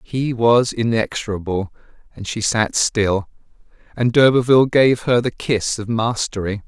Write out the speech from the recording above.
He was inexorable, and she sat still, and d'Urberville gave her the kiss of mastery.